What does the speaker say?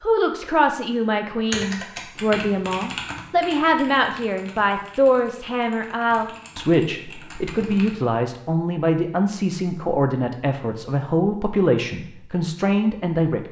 "Who looks cross at you, my queen?" roared the Amal. "Let me have him out here, and by Thor's hammer I'll—" Switch, it could be utilized only by the unceasing coordinate efforts of a whole population, constrained and directed.